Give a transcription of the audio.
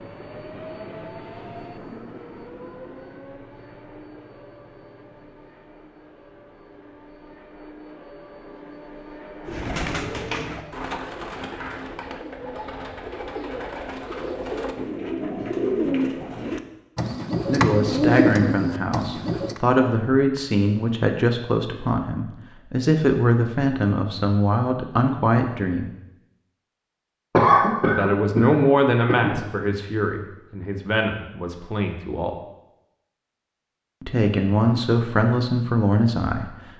Nicholas, staggering from the house, thought of the hurried scene which had just closed upon him, as if it were the phantom of some wild, unquiet dream. But that it was no more than a mask for his fury, and his venom was plain to all. Take in one so friendless and forlorn as I,